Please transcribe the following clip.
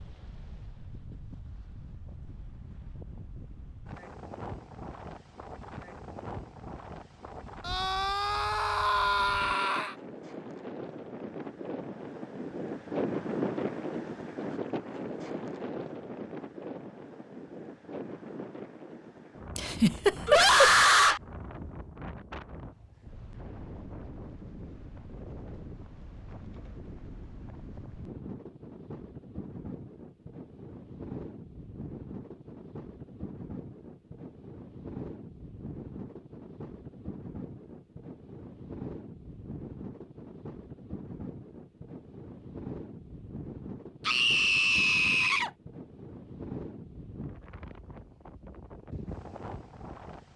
(no speech)